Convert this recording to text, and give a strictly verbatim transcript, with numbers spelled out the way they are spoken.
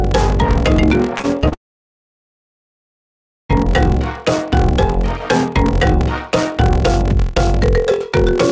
(no speech)